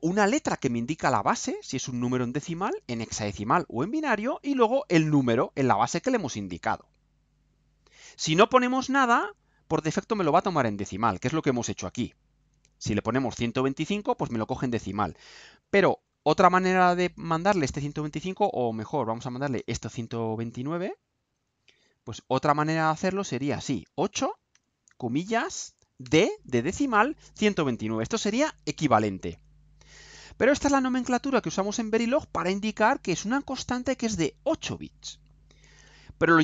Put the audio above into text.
una letra que me indica la base, si es un número en decimal, en hexadecimal o en binario, y luego el número en la base que le hemos indicado. Si no ponemos nada, por defecto me lo va a tomar en decimal, que es lo que hemos hecho aquí. Si le ponemos 125, pues me lo coge en decimal. Pero otra manera de mandarle este 125, o mejor, vamos a mandarle este 129, pues otra manera de hacerlo sería así, 8, comillas, D de decimal, 129. Esto sería equivalente. Pero esta es la nomenclatura que usamos en Verilog para indicar que es una constante que es de 8 bits. Pero